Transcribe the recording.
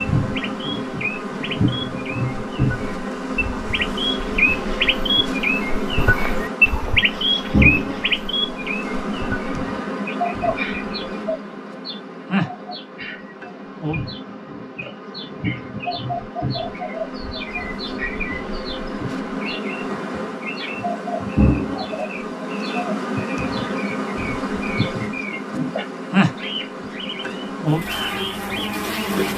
(no speech)